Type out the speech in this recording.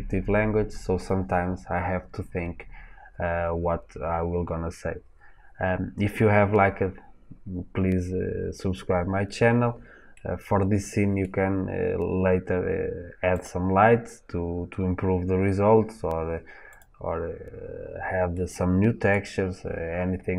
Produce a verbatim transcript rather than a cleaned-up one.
native language, so sometimes I have to think uh, what I will gonna say. Um, if you have liked it, please uh, subscribe my channel. Uh, for this scene you can uh, later uh, add some lights to, to improve the results, or uh, or uh, have some new textures, uh, anything